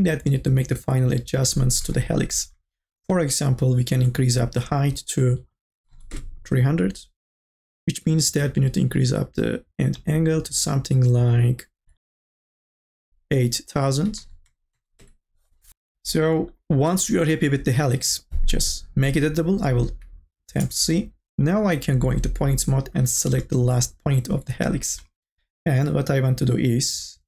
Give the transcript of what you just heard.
that we need to make the final adjustments to the helix. For example, we can increase up the height to 300, which means that we need to increase up the end angle to something like 8,000. So once you are happy with the helix, just make it editable. I will tap C. Now I can go into point mode and select the last point of the helix. And what I want to do is